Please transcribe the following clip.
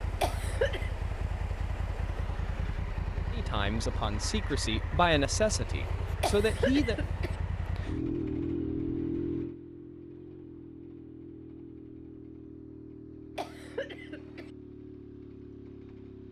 Times upon secrecy by a necessity, so that he that